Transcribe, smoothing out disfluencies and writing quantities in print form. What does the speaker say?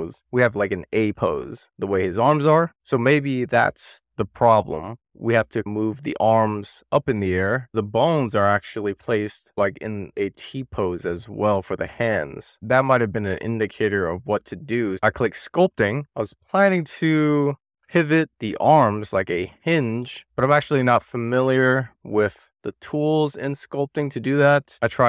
We have like an A pose, the way his arms are. So maybe that's the problem. We have to move the arms up in the air. The bones are actually placed like in a T pose as well for the hands. That might have been an indicator of what to do. I click sculpting. I was planning to pivot the arms like a hinge, but I'm actually not familiar with the tools in sculpting to do that. I tried